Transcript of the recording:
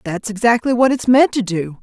That's exactly what it's meant to do.